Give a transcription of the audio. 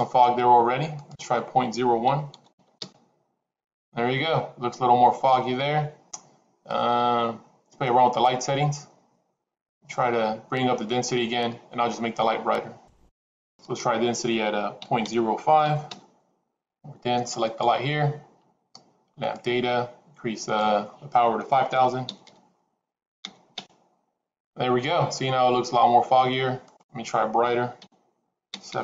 fog there already. Let's try 0.01. There you go. Looks a little more foggy there. Let's play around with the light settings. Try to bring up the density again, and I'll just make the light brighter. So let's try density at 0.05. Then select the light here. Lamp data. Increase the power to 5,000. There we go. See, now it looks a lot more foggier. Let me try brighter.